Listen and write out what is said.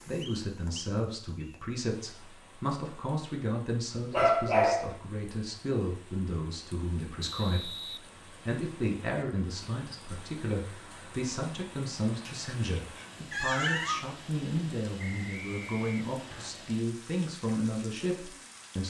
They who set themselves to give precepts must of course regard themselves as possessed of greater skill than those to whom they prescribe, and if they err in the slightest particular, they subject themselves to censure. The pirates shot me in there when they were going off to steal things from another ship,